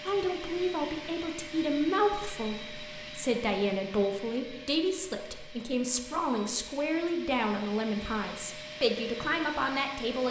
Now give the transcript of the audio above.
"I don't believe I'll be able to eat a mouthful," said Diana dolefully. Davy slipped and came sprawling squarely down on the lemon pies. "Bid you to climb up on that table